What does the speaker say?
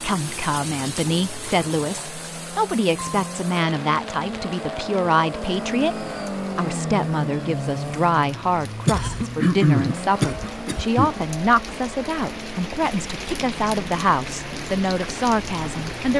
Come, Anthony, said Louis. Nobody expects a man of that type to be the pure-eyed patriot. Our stepmother gives us dry, hard crusts for dinner and supper. She often knocks us about and threatens to kick us out of the house. The note of sarcasm and the